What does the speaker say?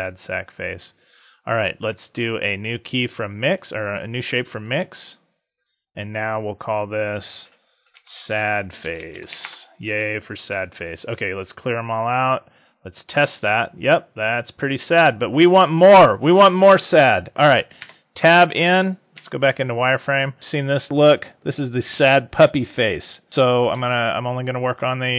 Sad sack face. All right, let's do a new key from mix, or a new shape from mix. And now we'll call this sad face. Yay for sad face. Okay, let's clear them all out. Let's test that. Yep, that's pretty sad, but we want more. We want more sad. All right, tab in. Let's go back into wireframe. Seen this look? This is the sad puppy face. So I'm only gonna work on the